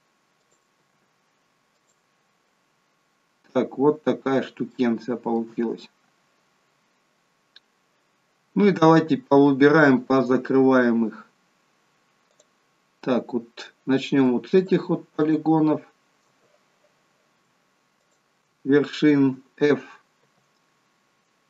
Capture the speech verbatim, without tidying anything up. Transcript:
Так, вот такая штукенция получилась. Ну и давайте повыбираем, позакрываем их. Так, вот начнем вот с этих вот полигонов. Вершин F.